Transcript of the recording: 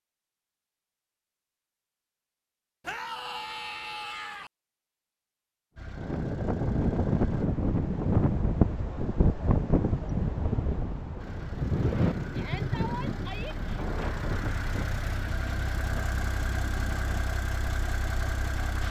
(no speech)